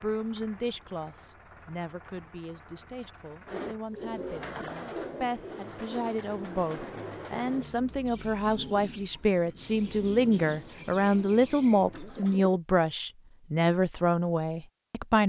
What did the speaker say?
Brooms and dishcloths never could be as distasteful as they once had been. Beth had presided over both, and something of her housewifely spirit seemed to linger around the little mop and the old brush, never thrown away.